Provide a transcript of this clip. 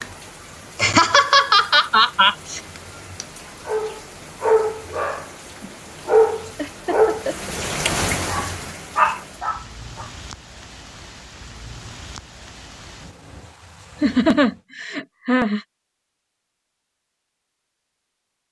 (no speech)